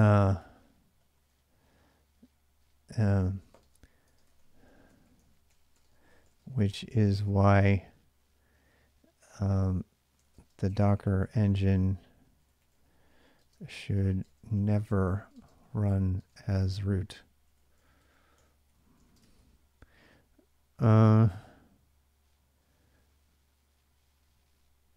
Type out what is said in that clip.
which is why the Docker engine should never run as root.